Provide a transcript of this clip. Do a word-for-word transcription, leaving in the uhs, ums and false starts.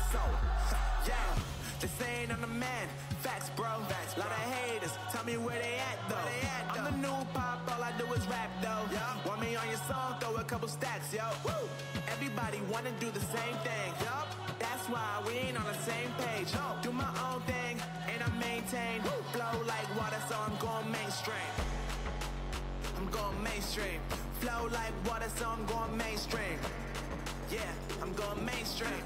So, yeah, they saying I'm the man. Facts, bro. Facts, bro. Lot of haters, tell me where they at, though. They at, I'm though. The new pop, all I do is rap, though. Yeah. Want me on your song, throw a couple stacks, yo. Woo. Everybody wanna do the same thing. Yup. That's why we ain't on the same page. No. Do my own thing, and I maintain. Woo. Flow like water, so I'm going mainstream. I'm going mainstream. Flow like water, so I'm going mainstream. Yeah, I'm going mainstream.